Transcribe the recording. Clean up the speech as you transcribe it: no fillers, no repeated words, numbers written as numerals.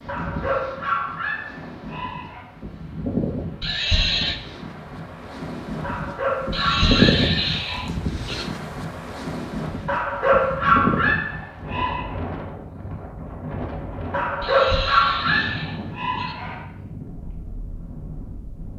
(no speech)